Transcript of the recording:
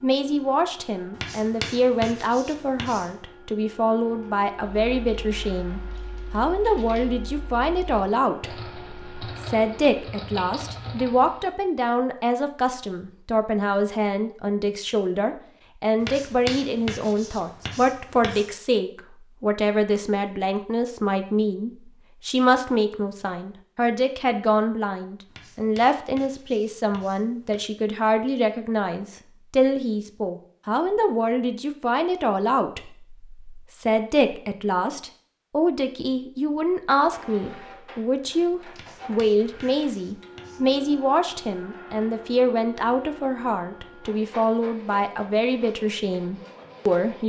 Maisie watched him, and the fear went out of her heart, to be followed by a very bitter shame. "How in the world did you find it all out?" said Dick at last. They walked up and down as of custom, Torpenhow's hand on Dick's shoulder, and Dick buried in his own thoughts. But for Dick's sake, whatever this mad blankness might mean, she must make no sign. Her Dick had gone blind, and left in his place someone that she could hardly recognize, till he spoke. "How in the world did you find it all out?" said Dick at last. "Oh, Dickie, you wouldn't ask me, would you?" wailed Maisie. Maisie watched him, and the fear went out of her heart, to be followed by a very bitter shame.